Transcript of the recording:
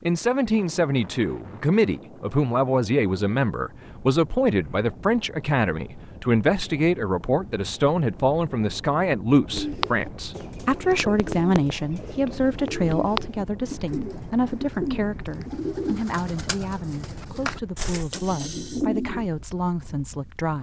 In 1772, a committee, of whom Lavoisier was a member, was appointed by the French Academy to investigate a report that a stone had fallen from the sky at Luce, France. After a short examination, he observed a trail altogether distinct and of a different character, leading him out into the avenue, close to the pool of blood, by the coyote's long since licked dry.